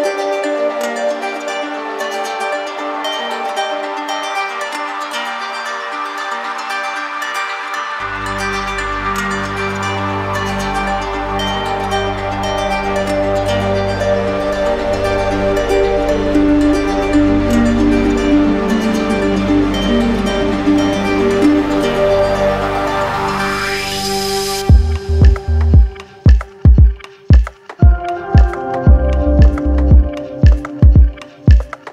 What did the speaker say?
(no speech)